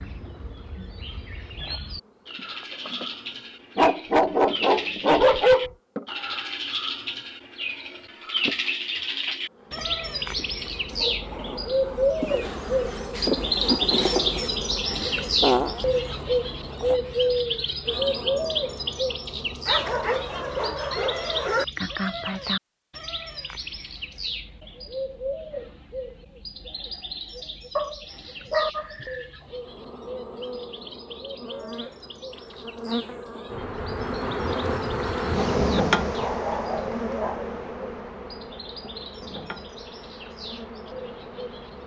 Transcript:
(no speech)